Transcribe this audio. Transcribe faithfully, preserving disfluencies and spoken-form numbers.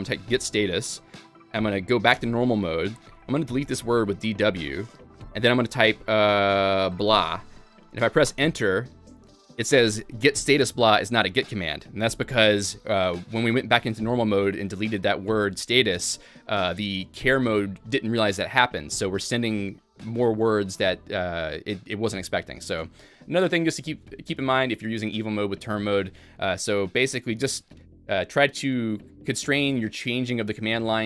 type get status. I'm going to go back to normal mode. I'm going to delete this word with D W. And then I'm going to type uh, blah. And if I press enter, it says get status blah is not a get command. And that's because uh, when we went back into normal mode and deleted that word status, uh, the care mode didn't realize that happened. So we're sending more words that uh, it, it wasn't expecting. So another thing just to keep keep in mind if you're using evil mode with term mode. Uh, so basically just uh, try to constrain your changing of the command line